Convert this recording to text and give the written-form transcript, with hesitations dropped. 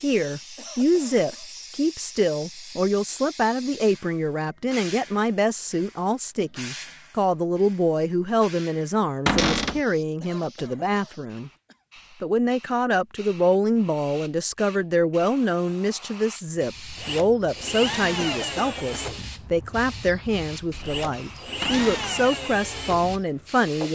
Here, use zip. Keep still, or you'll slip out of the apron you're wrapped in and get my best suit all sticky," called the little boy who held him in his arms and was carrying him up to the bathroom. But when they caught up to the rolling ball and discovered their well-known mischievous Zip rolled up so tight he was helpless, they clapped their hands with delight. He looked so crestfallen and funny